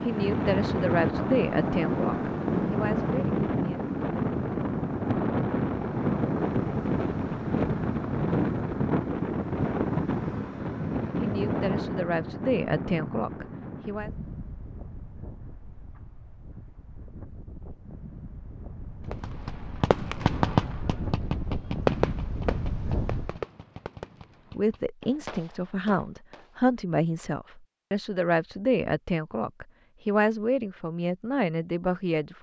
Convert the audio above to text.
He knew that I should arrive today at 10 o'clock. He was waiting for me at the door. He knew that I should arrive today at 10 o'clock. He was. With the instinct of a hound hunting by himself, I should arrive today at 10 o'clock. He was waiting for me at 9 at the Barrière de